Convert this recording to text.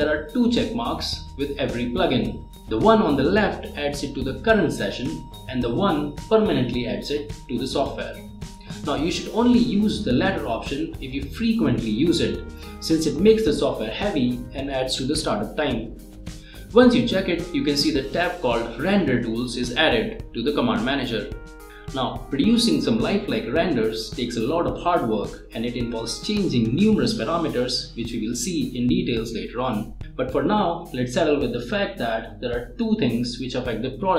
There are 2 check marks with every plugin. The one on the left adds it to the current session and the one permanently adds it to the software. Now you should only use the latter option if you frequently use it, since it makes the software heavy and adds to the startup time. Once you check it, you can see the tab called Render Tools is added to the command manager. Now, producing some lifelike renders takes a lot of hard work and it involves changing numerous parameters, which we will see in details later on. But for now, let's settle with the fact that there are 2 things which affect the product